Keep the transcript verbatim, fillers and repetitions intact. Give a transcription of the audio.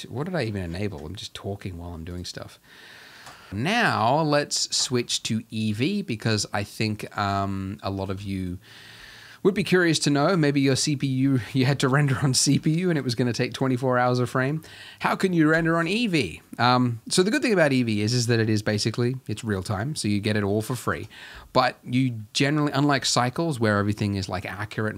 What did I even enable? I'm just talking while I'm doing stuff. Now let's switch to E V because I think um, a lot of you would be curious to know, maybe your C P U, you had to render on C P U and it was going to take twenty-four hours a frame. How can you render on E V? Um, so the good thing about E V is, is that it is basically, it's real time, so you get it all for free. But you generally, unlike Cycles where everything is like accurate